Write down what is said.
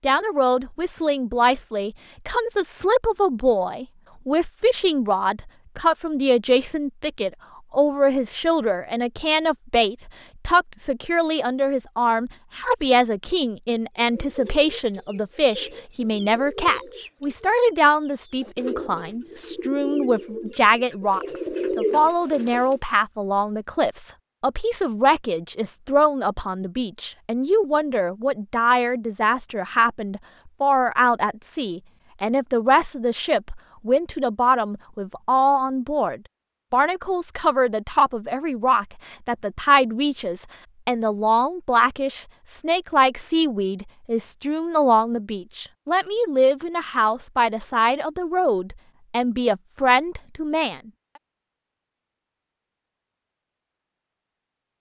Down the road, whistling blithely, comes a slip of a boy with fishing rod cut from the adjacent thicket over his shoulder and a can of bait tucked securely under his arm, happy as a king in anticipation of the fish he may never catch. We started down the steep incline, strewn with jagged rocks, to follow the narrow path along the cliffs. A piece of wreckage is thrown upon the beach, and you wonder what dire disaster happened far out at sea, and if the rest of the ship went to the bottom with all on board. Barnacles cover the top of every rock that the tide reaches, and the long, blackish, snake-like seaweed is strewn along the beach. Let me live in a house by the side of the road and be a friend to man.